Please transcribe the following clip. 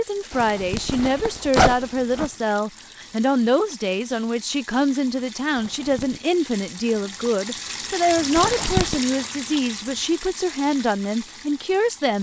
and Fridays she never stirs out of her little cell, and on those days on which she comes into the town she does an infinite deal of good, for there is not a person who is diseased but she puts her hand on them and cures them.